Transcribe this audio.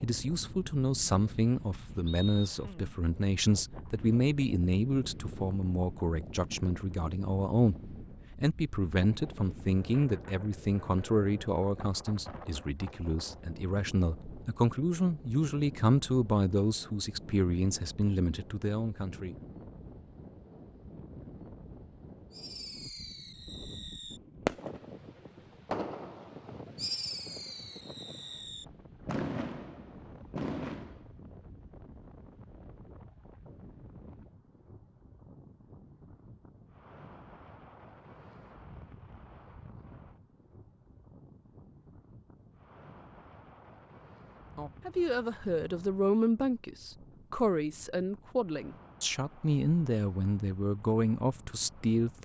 it is useful to know something of the manners of different nations, that we may be enabled to form a more correct judgment regarding our own, and be prevented from thinking that everything contrary to our customs is ridiculous and irrational, a conclusion usually come to by those whose experience has been limited to their own country. Have you ever heard of the Roman Bancus, Corys and Quadling? Shut me in there when they were going off to steal